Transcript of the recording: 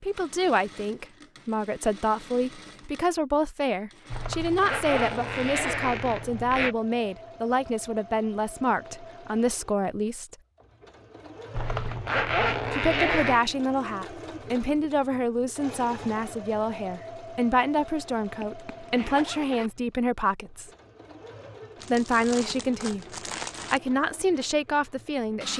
People do, I think, Margaret said thoughtfully, because we're both fair. She did not say that but for Mrs. Carr-Boldt's invaluable maid, the likeness would have been less marked, on this score at least. She picked up her dashing little hat, and pinned it over her loose and soft mass of yellow hair, and buttoned up her storm coat, and plunged her hands deep in her pockets. Then finally she continued, I cannot seem to shake off the feeling that she